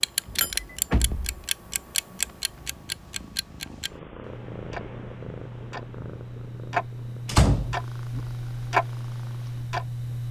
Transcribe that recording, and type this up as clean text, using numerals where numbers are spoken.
(no speech)